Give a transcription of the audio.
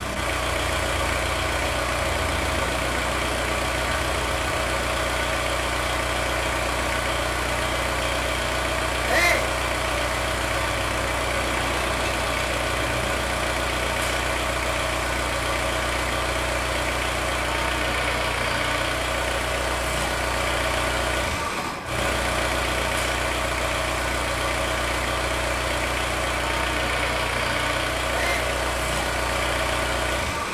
(no speech)